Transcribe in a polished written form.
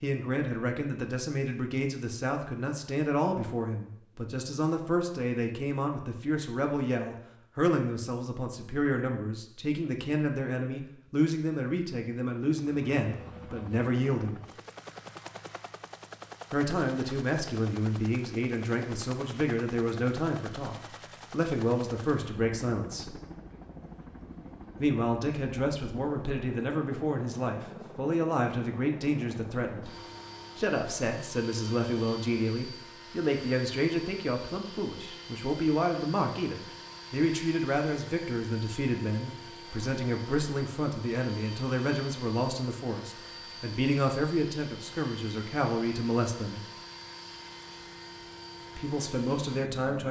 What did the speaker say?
He and Grant had reckoned that the decimated brigades of the South could not stand at all before him, but just as on the first day they came on with the fierce rebel yell, hurling themselves upon superior numbers, taking the cannon of their enemy, losing them and retaking them and losing them again, but never yielding. For a time the two masculine human beings ate and drank with so much vigor that there was no time for talk. Leffingwell was the first to break silence. Meanwhile Dick had dressed with more rapidity than ever before in his life, fully alive to the great dangers that threatened. "Shut up, Seth," said Mrs. Leffingwell genially. "You'll make the young stranger think you're plumb foolish, which won't be wide of the mark either." They retreated rather as victors than defeated men, presenting a bristling front to the enemy until their regiments were lost in the forest, and beating off every attempt of skirmishers or cavalry to molest them. People spent most of their time trying